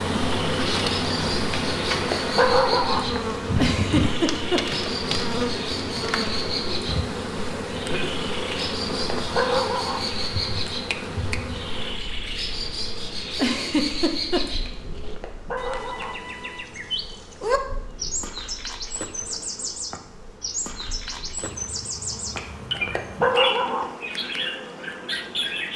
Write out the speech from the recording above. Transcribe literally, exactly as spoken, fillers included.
(no speech)